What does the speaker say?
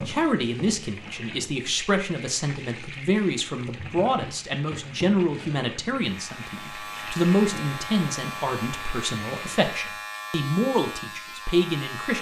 Charity in this connection is the expression of a sentiment that varies from the broadest and most general humanitarian sentiment to the most intense and ardent personal affection. The moral teachers, pagan and Christian,